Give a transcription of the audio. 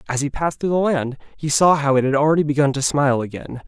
As he passed through the land, he saw how it had already begun to smile again.